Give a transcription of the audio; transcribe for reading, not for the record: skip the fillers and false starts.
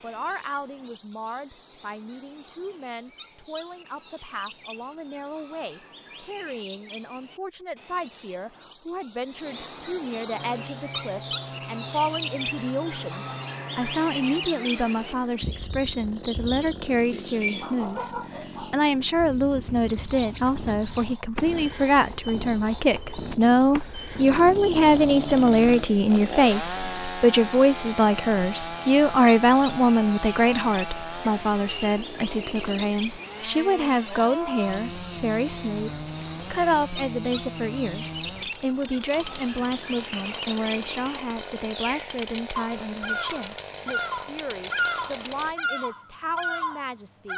But our outing was marred by meeting two men toiling up the path along a narrow way, carrying an unfortunate sightseer who had ventured too near the edge of the cliff and fallen into the ocean. I saw immediately by my father's expression that the letter carried serious news, and I am sure Louis noticed it also, for he completely forgot to return my kick. No, you hardly have any similarity in your face, but your voice is like hers. You are a valiant woman with a great heart, my father said as he took her hand. She would have golden hair, very smooth, cut off at the base of her ears, and would be dressed in black muslin and wear a straw hat with a black ribbon tied under her chin. In its fury, sublime in its towering majesty,